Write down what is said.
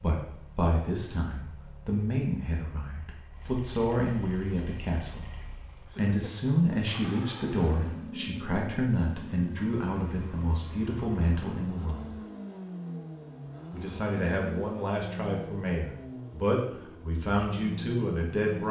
But by this time the maiden had arrived, footsore and weary, at the castle, and as soon as she reached the door she cracked her nut and drew out of it the most beautiful mantle in the world. We decided to have one last try for mayor, but we found you two and a dead bride